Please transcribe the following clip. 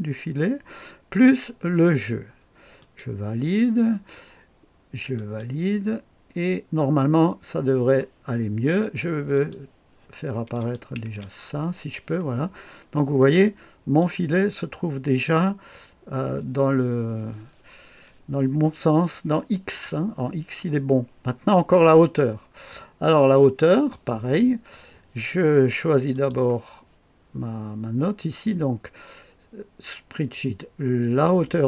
du filet, plus le jeu. Je valide, et normalement ça devrait aller mieux. Je veux faire apparaître déjà ça, si je peux, voilà. Donc vous voyez, mon filet se trouve déjà dans le bon sens, dans X, hein. En X il est bon. Maintenant encore la hauteur. Alors la hauteur, pareil, je choisis d'abord ma note ici, donc Spreadsheet, la hauteur